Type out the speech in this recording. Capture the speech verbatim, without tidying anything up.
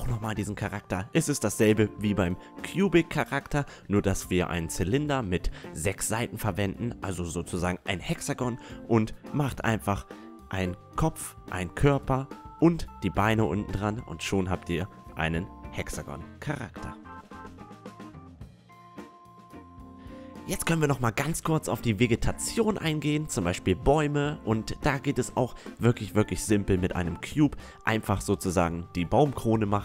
auch nochmal diesen Charakter. Es ist dasselbe wie beim Cubic-Charakter, nur dass wir einen Zylinder mit sechs Seiten verwenden, also sozusagen ein Hexagon, und macht einfach einen Kopf, einen Körper und die Beine unten dran und schon habt ihr einen Hexagon-Charakter. Jetzt können wir noch mal ganz kurz auf die Vegetation eingehen, zum Beispiel Bäume, und da geht es auch wirklich, wirklich simpel mit einem Cube. Einfach sozusagen die Baumkrone machen